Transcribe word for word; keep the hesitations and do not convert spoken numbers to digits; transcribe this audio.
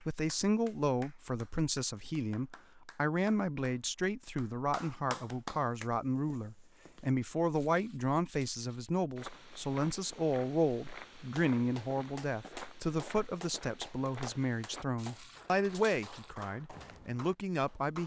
With a single low for the Princess of Helium, I ran my blade straight through the rotten heart of Ukar's rotten ruler, and before the white, drawn faces of his nobles, Solensis Ol rolled, grinning in horrible death, to the foot of the steps below his marriage throne. "Lighted way," he cried, and looking up I beheld